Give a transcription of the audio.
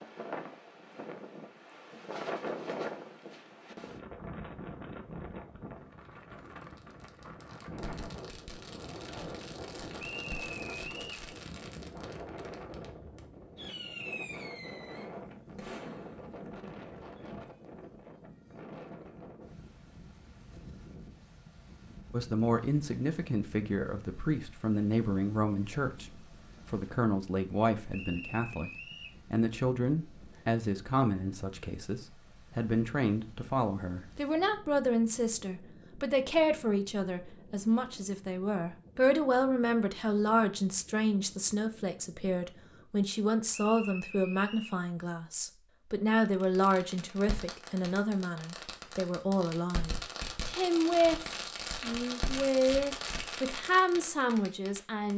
Was the more insignificant figure of the priest from the neighboring Roman church, for the colonel's late wife had been a Catholic, and the children, as is common in such cases, had been trained to follow her. They were not brother and sister, but they cared for each other as much as if they were. Gerda well remembered how large and strange the snowflakes appeared when she once saw them through a magnifying glass. But now they were large and terrific in another manner. They were all alive. Him with ham sandwiches and